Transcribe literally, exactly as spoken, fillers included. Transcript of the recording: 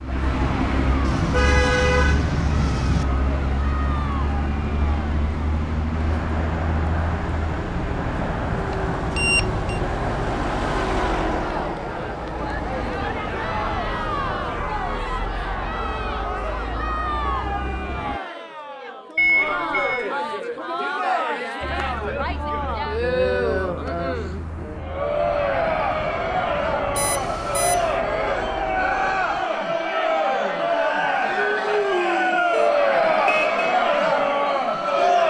(no speech)